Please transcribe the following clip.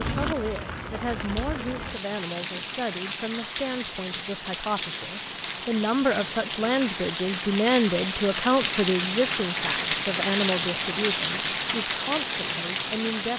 trouble is that as more groups of animals are studied from the standpoint of this hypothesis, the number of such land bridges demanded to account for the existing facts of animal distribution is constantly and indefinitely